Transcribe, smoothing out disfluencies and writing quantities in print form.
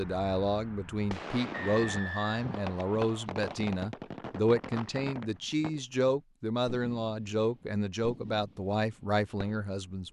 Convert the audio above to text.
The dialogue between Pete Rosenheim and La Rose Bettina, though it contained the cheese joke, the mother-in-law joke, and the joke about the wife rifling her husband's